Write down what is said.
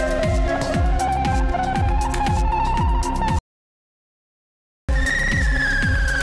(no speech)